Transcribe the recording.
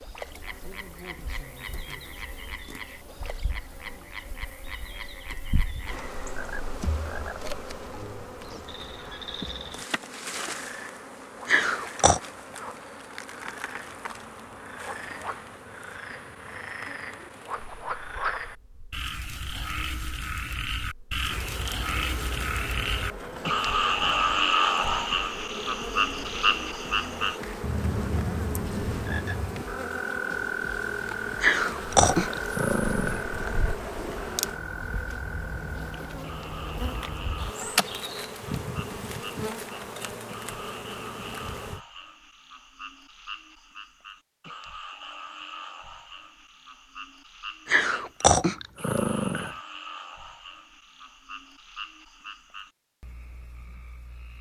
(no speech)